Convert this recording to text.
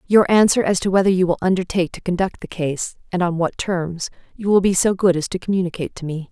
Your answer as to whether you will undertake to conduct the case, and on what terms, you will be so good as to communicate to me.